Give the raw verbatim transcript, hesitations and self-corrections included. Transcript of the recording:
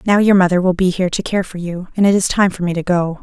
Now your mother will be here to care for you, and it is time for me to go.